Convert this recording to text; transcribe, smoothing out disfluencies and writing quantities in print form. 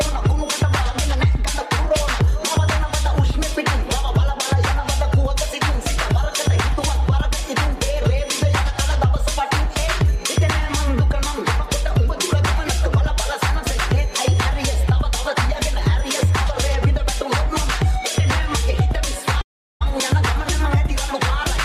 (no speech)